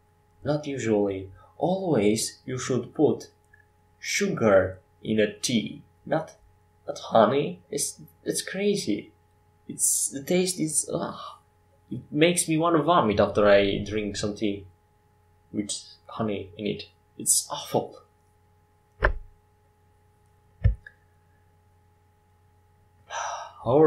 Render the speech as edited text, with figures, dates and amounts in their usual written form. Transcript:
Not usually. Always you should put sugar in a tea, not honey. It's crazy. The taste is it makes me want to vomit after I drink some tea with honey in it. It's awful.